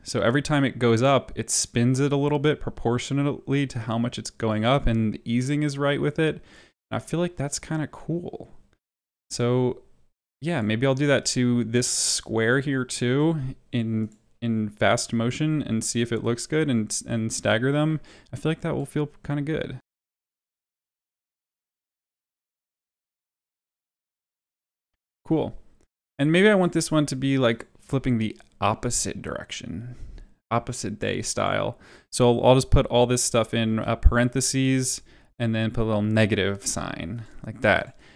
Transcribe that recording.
So every time it goes up, it spins it a little bit proportionately to how much it's going up, and the easing is right with it. I feel like that's kind of cool. So yeah, maybe I'll do that to this square here too in fast motion and see if it looks good and stagger them. I feel like that will feel kind of good. Cool. And maybe I want this one to be like flipping the opposite direction, opposite day style. So I'll just put all this stuff in parentheses and then put a little negative sign like that.